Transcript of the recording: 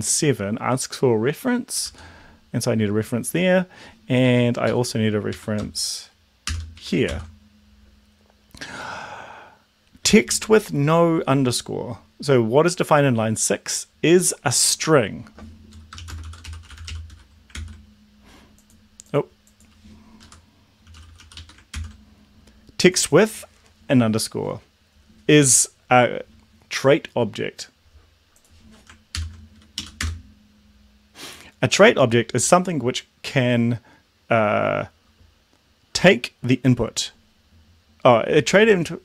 7 asks for a reference, and so I need a reference there, and I also need a reference here. Text with no underscore. So what is defined in line 6 is a string. Oh. Text with an underscore is a trait object. A trait object is something which can take the input. A trait